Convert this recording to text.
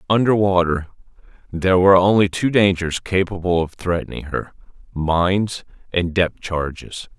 Underwater, there were only two dangers capable of threatening her: mines and depth charges.